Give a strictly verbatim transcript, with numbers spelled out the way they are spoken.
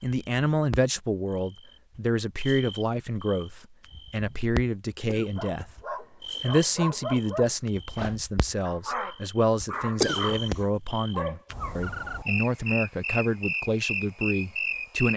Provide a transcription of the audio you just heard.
In the animal and vegetable world, there is a period of life and growth, and a period of decay and death. And this seems to be the destiny of planets themselves, as well as the things that live and grow upon them. In North America, covered with glacial debris, to an